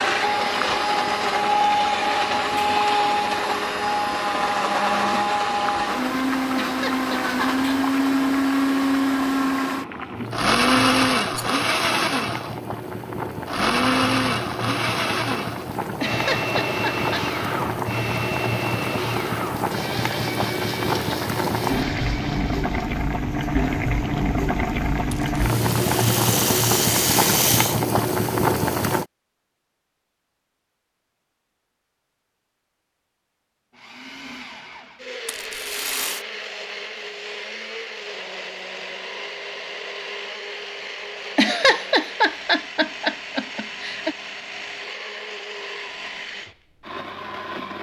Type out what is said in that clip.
(no speech)